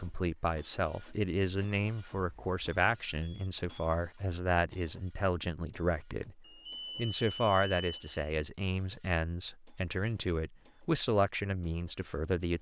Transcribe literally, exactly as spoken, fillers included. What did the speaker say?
complete by itself. It is a name for a course of action insofar as that is intelligently directed. Insofar, that is to say, as aims, ends, enter into it, with selection of means to further the